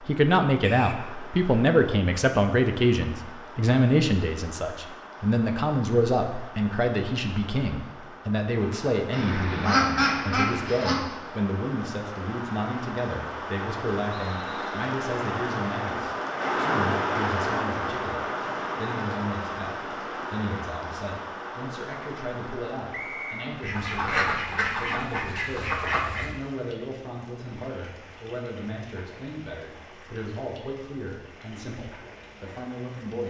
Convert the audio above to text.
He could not make it out. People never came except on great occasions, examination days and such. And then the commons rose up and cried that he should be king, and that they would slay any who did not. And to this day, when the wind sets the reeds nodding together, they whisper laughing, Midas as the ears of Magus. Soon there was a sound in particular. Then it was almost out. Then it was out of sight. Then Sir Ector tried to pull it out, and anchored him so hard, but found it was still. I don't know whether Little Franz listened harder, or whether the master explained better, but it was all quite clear and simple. The farmer-looking boy